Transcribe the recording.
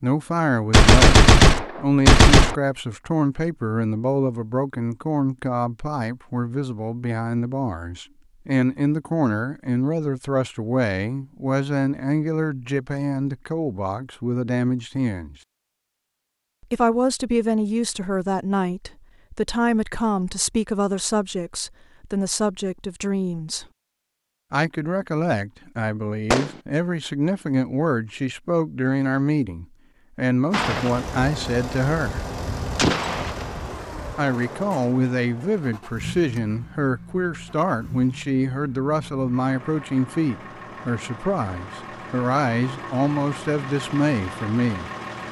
No fire was noticed. Only a few scraps of torn paper and the bowl of a broken corncob pipe were visible behind the bars. And in the corner, and rather thrust away, was an angular japanned coal box with a damaged hinge. If I was to be of any use to her that night, the time had come to speak of other subjects than the subject of dreams. I could recollect, I believe, every significant word she spoke during our meeting, and most of what I said to her. I recall with a vivid precision her queer start when she heard the rustle of my approaching feet, her surprise, her eyes almost of dismay for me.